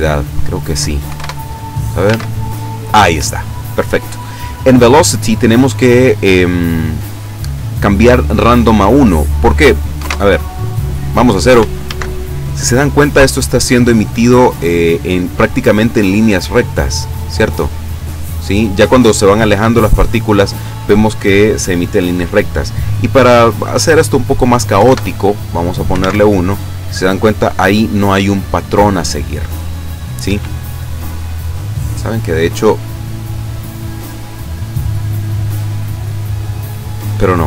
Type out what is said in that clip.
Creo que sí. A ver. Ahí está. Perfecto. En Velocity tenemos que cambiar Random a 1. ¿Por qué? A ver. Vamos a 0. Si se dan cuenta, esto está siendo emitido prácticamente en líneas rectas, ¿cierto? ¿Sí? Ya cuando se van alejando las partículas, vemos que se emite en líneas rectas. Y para hacer esto un poco más caótico, vamos a ponerle 1. Si se dan cuenta, ahí no hay un patrón a seguir. ¿Sí? Saben que de hecho... Pero no.